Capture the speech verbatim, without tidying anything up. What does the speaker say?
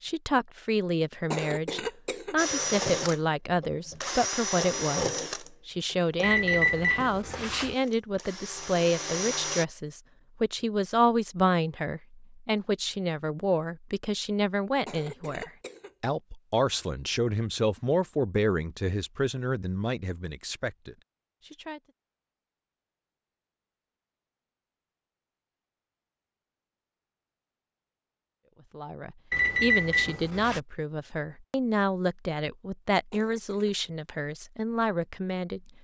She talked freely of her marriage, not as if it were like others, but for what it was. She showed Annie over the house, and she ended with a display of the rich dresses which he was always buying her, and which she never wore, because she never went anywhere. Alp Arslan showed himself more forbearing to his prisoner than might have been expected. She tried to with Lyra, even if she did not approve of her. He now looked at it with that irresolution of hers, and Lyra commanded,